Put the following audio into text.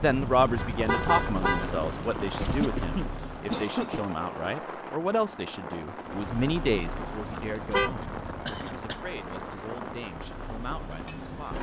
Then the robbers began to talk among themselves what they should do with him, if they should kill him outright, or what else they should do. It was many days before he dared go home. He was afraid lest his old dame should kill him outright on the spot.